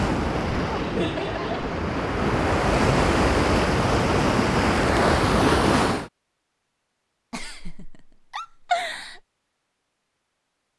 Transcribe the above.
(no speech)